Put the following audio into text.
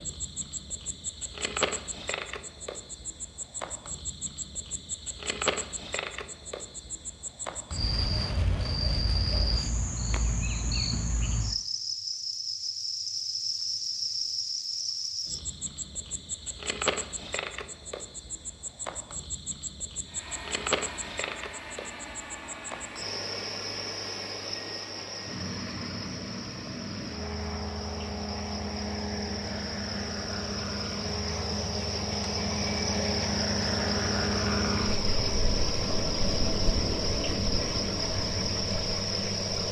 (no speech)